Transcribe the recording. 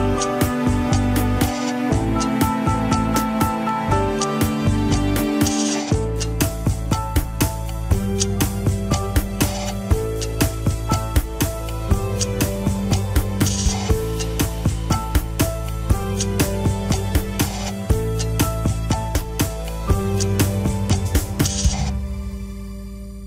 (no speech)